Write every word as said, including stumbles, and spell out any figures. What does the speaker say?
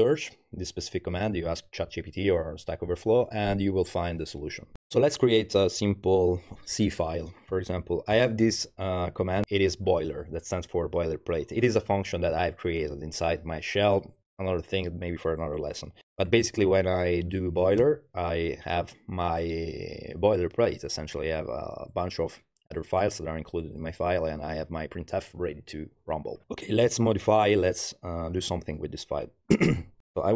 search this specific command, you ask ChatGPT or Stack Overflow, and you will find the solution. So let's create a simple C file. For example, I have this uh, command. It is boiler, that stands for boilerplate. It is a function that I've created inside my shell. Another thing, maybe for another lesson. But basically, when I do boiler, I have my boilerplate. Essentially, I have a bunch of other files that are included in my file, and I have my printf ready to rumble. Okay, let's modify, let's uh, do something with this file. So I